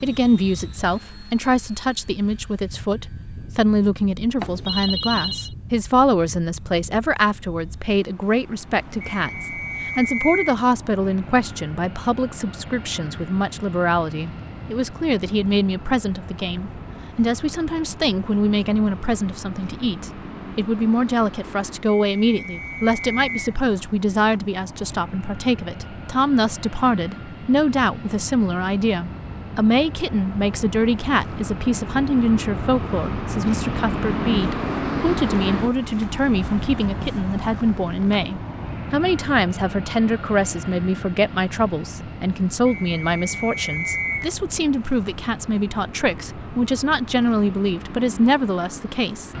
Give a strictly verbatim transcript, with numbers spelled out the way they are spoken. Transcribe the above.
It again views itself, and tries to touch the image with its foot, suddenly looking at intervals behind the glass. His followers in this place ever afterwards paid a great respect to cats, and supported the hospital in question by public subscriptions with much liberality. It was clear that he had made me a present of the game, and as we sometimes think when we make anyone a present of something to eat, it would be more delicate for us to go away immediately, lest it might be supposed we desired to be asked to stop and partake of it. Tom thus departed, no doubt with a similar idea. A May kitten makes a dirty cat is a piece of Huntingdonshire folklore, says Mister Cuthbert Bede, quoted to me in order to deter me from keeping a kitten that had been born in May. How many times have her tender caresses made me forget my troubles, and consoled me in my misfortunes? This would seem to prove that cats may be taught tricks, which is not generally believed, but is nevertheless the case.